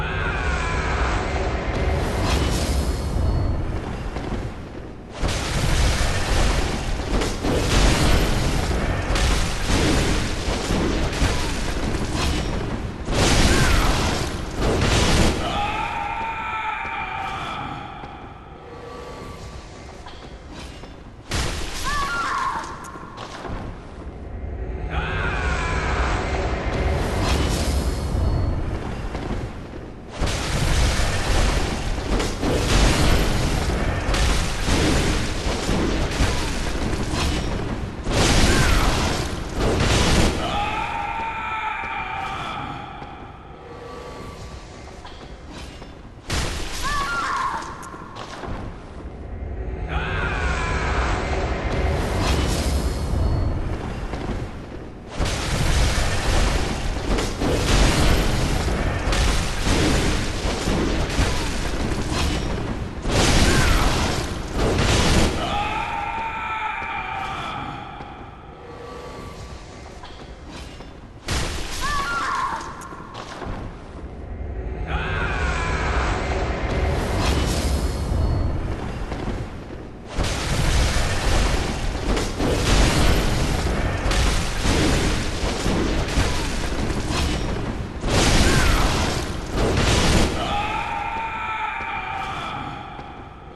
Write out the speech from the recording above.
(no speech)